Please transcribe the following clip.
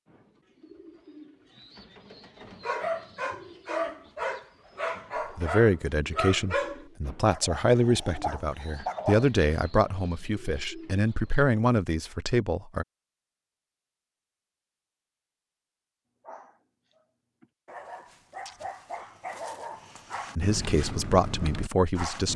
With a very good education, and the plats are highly respected about here. The other day I brought home a few fish, and in preparing one of these for table in his case was brought to me before he was